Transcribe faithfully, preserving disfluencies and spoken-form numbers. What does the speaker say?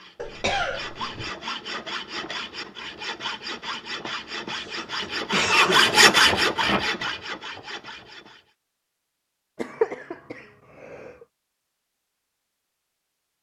(no speech)